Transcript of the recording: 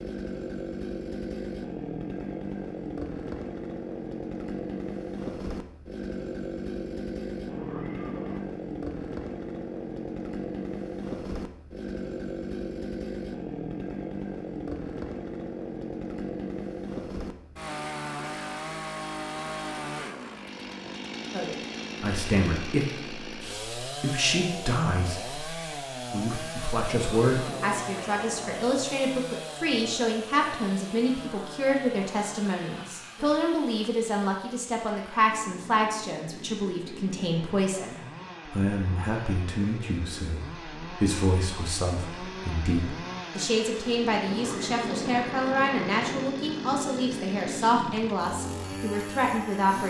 I stammered. If she dies, will you flash us word? Ask your druggist for illustrated booklet free showing halftones of many people cured with their testimonials. Children believe it is unlucky to step on the cracks in flagstones which are believed to contain poison. I am happy to meet you, sir. His voice was soft and deep. The shades obtained by the use of Scheffler's hair colorine and natural looking also leaves the hair soft and glossy. We were threatened with operating